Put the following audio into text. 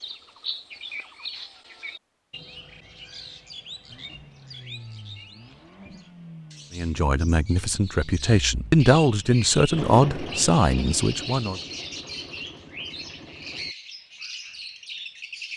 They enjoyed a magnificent reputation, indulged in certain odd signs which one or